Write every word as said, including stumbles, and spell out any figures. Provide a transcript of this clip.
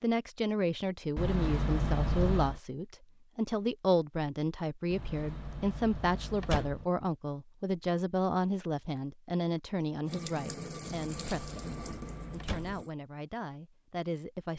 The next generation or two would amuse themselves with a lawsuit, until the old Brandon type reappeared in some bachelor brother or uncle with a Jezebel on his left hand and an attorney on his right, and presto, and turn out whenever I die. That is, if I